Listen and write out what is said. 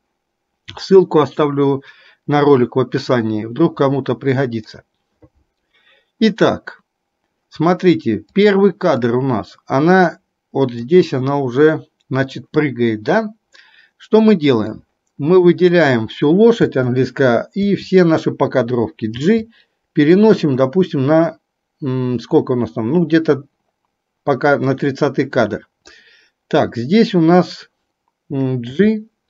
Ссылку оставлю на ролик в описании, вдруг кому-то пригодится. Итак, смотрите, первый кадр у нас, она вот здесь, она уже, значит, прыгает, да? Что мы делаем? Мы выделяем всю лошадь английская и все наши покадровки G переносим, допустим, на, сколько у нас там, ну где-то пока на 30-й кадр. Так, здесь у нас G